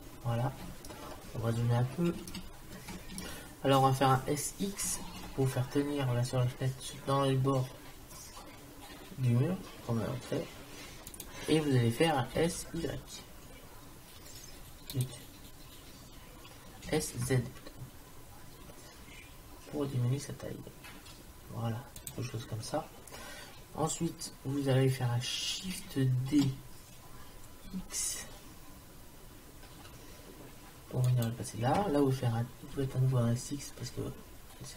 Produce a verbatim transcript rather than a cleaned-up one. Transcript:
Voilà, on va zoomer un peu. Alors on va faire un S X pour faire tenir la sur la fenêtre dans les bords du mur, comme on a fait. Et vous allez faire un S Y. S Z pour diminuer sa taille. Voilà, quelque chose comme ça. Ensuite, vous allez faire un Shift D X pour venir le passer là. Là, vous faites un, vous faites à nouveau un S X parce que